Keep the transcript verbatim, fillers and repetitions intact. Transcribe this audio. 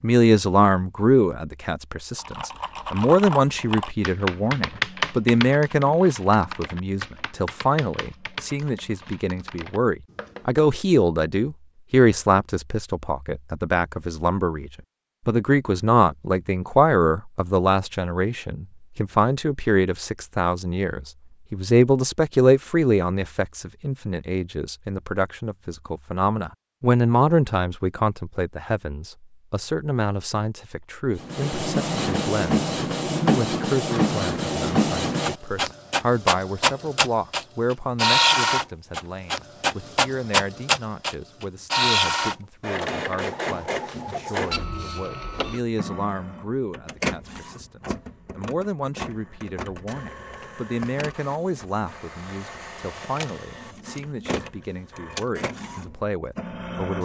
Amelia's alarm grew at the cat's persistence, and more than once she repeated her warning. But the American always laughed with amusement, till finally, seeing that she's beginning to be worried, "I go heeled, I do." Here he slapped his pistol pocket at the back of his lumbar region. But the Greek was not, like the inquirer of the last generation, confined to a period of six thousand years. He was able to speculate freely on the effects of infinite ages in the production of physical phenomena. When in modern times we contemplate the heavens, a certain amount of scientific truth imperceptibly blends, even with a cursory glance of an unscientific person. Hard by were several blocks, whereupon the necks of the victims had lain, with here and there deep notches where the steel had bitten through the guarded flesh and shored into the wood. Amelia's alarm grew at the cat's persistence, and more than once she repeated her warning. But the American always laughed with amusement, till finally, seeing that she was beginning to be worried and to play with, or would